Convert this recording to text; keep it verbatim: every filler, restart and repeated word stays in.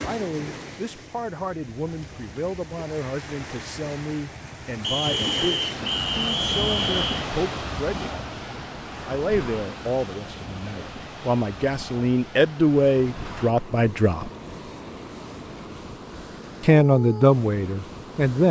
Finally, this hard-hearted woman prevailed upon her husband to sell me and buy a big two-cylinder Coke dredge pump. I lay there all the rest of the night while my gasoline ebbed away drop by drop. Can on the dumbwaiter, and then